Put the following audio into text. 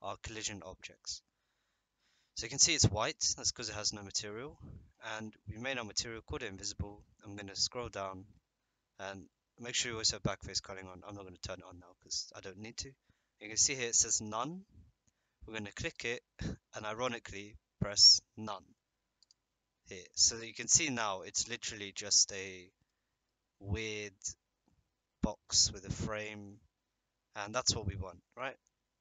are collision objects. So you can see it's white, that's because it has no material, and we made our material, called it invisible. I'm going to scroll down and make sure you always have backface culling on. I'm not going to turn it on now because I don't need to. You can see here it says none. We're going to click it and ironically press none here. So that you can see now it's literally just a weird box with a frame, and that's what we want, right?